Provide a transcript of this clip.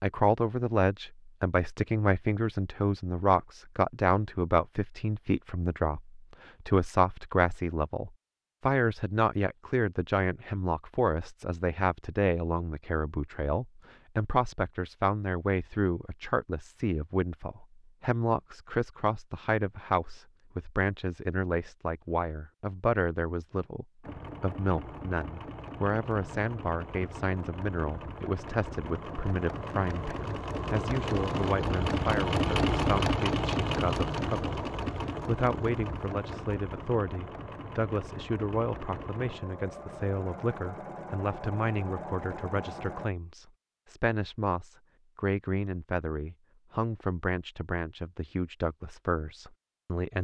I crawled over the ledge, and by sticking my fingers and toes in the rocks, got down to about 15 feet from the drop, to a soft grassy level. Fires had not yet cleared the giant hemlock forests as they have today along the Caribou Trail, and prospectors found their way through a chartless sea of windfall. Hemlocks crisscrossed the height of a house, with branches interlaced like wire. Of butter there was little, of milk none. Wherever a sandbar gave signs of mineral, it was tested with the primitive frying pan. As usual, the white man's fire water was found to be the chief cause of trouble. Without waiting for legislative authority, Douglas issued a royal proclamation against the sale of liquor and left a mining recorder to register claims. Spanish moss, gray-green and feathery, hung from branch to branch of the huge Douglas firs.